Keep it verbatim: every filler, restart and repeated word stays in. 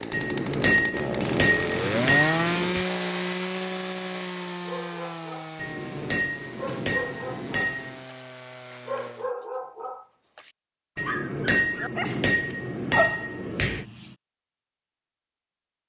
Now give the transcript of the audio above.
(no speech)